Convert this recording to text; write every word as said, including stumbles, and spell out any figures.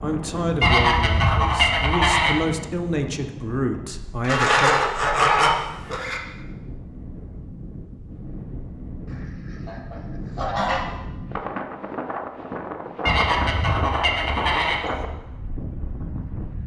I'm tired of your knuckles. He is the most ill-natured brute I ever